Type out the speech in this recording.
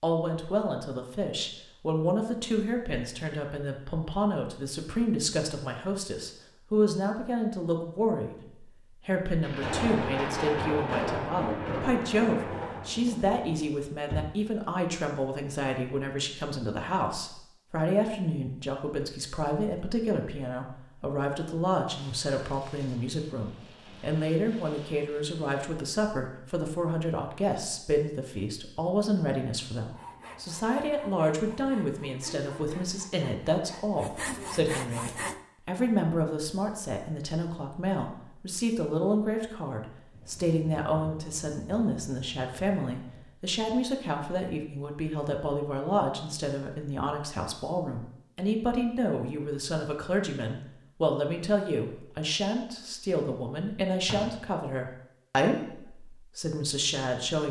All went well until the fish, when one of the 2 hairpins turned up in the pompano to the supreme disgust of my hostess, who was now beginning to look worried. Hairpin number 2 made its debut in my bottle. By Jove, she's that easy with men that even I tremble with anxiety whenever she comes into the house. Friday afternoon, Jakubinski's private and particular piano arrived at the lodge and was set up promptly in the music room. And later, when the caterers arrived with the supper for the 400-odd guests bidden to the feast, all was in readiness for them. Society at large would dine with me instead of with Mrs. Innitt, that's all, said Henriette. Every member of the smart set in the 10 o'clock mail received a little engraved card stating that owing to sudden illness in the Shad family, the Shad musicale for that evening would be held at Bolivar Lodge instead of in the Onyx House ballroom. Anybody know you were the son of a clergyman? Well, let me tell you, I shan't steal the woman, and I shan't covet her. Aye? Said Mrs. Shad, showing